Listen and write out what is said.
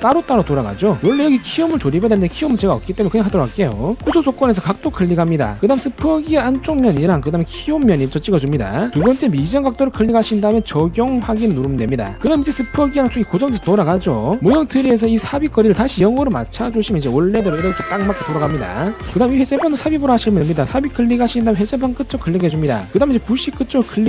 따로따로 돌아가죠. 원래 여기 키움을 조립해야 되는데 키움은 제가 없기 때문에 그냥 하도록 할게요. 구조 조건에서 각도 클릭합니다. 그 다음 스퍼기의 안쪽 면이랑 그 다음에 키움 면 입자 찍어줍니다. 두 번째 미지형 각도를 클릭하신 다음에 적용 확인 누르면 됩니다. 그럼 이제 스퍼기랑 쪽이 고정돼서 돌아가죠. 모형 트리에서 이 삽입거리를 다시 0으로 맞춰주시면 이제 원래대로 이렇게 딱 맞게 돌아갑니다. 그 다음 이 회전반도 삽입으로 하시면 됩니다. 삽입 클릭하신 다음에 회전반 끝쪽 클릭해줍니다. 그 다음에 이제 부시 끝쪽 클릭